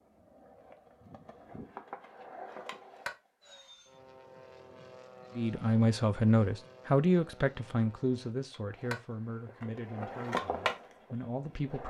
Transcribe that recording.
Indeed, I myself had noticed. How do you expect to find clues of this sort here for a murder committed in Perryville, when all the people